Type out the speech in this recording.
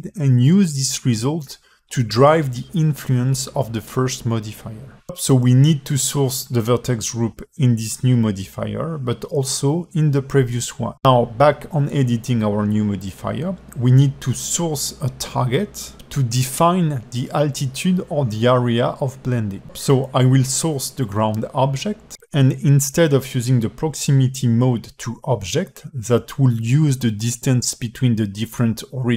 and use this result to drive the influence of the first modifier. So we need to source the vertex group in this new modifier, but also in the previous one. Now, back on editing our new modifier, we need to source a target to define the altitude or the area of blending. So I will source the ground object, and instead of using the proximity mode to object that will use the distance between the different origins